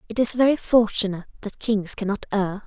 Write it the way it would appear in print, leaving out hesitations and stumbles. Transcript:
It is very fortunate that kings cannot err.